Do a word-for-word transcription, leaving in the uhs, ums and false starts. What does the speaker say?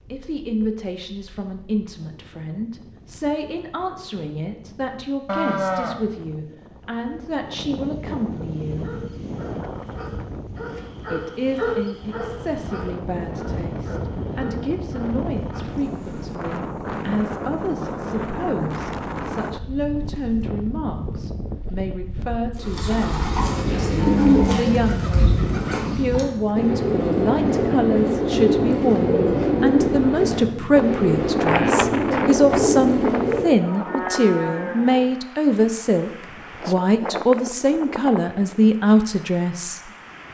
If the invitation is from an intimate friend, say in answering it that your guest is with you, and that she will accompany you. It is in excessively bad taste, and gives annoyance frequently, as others suppose such low-toned remarks may refer to them. The young lady, pure white or light colours should be worn, and the most appropriate dress is of some thin material made over silk, white or the same colour as the outer dress.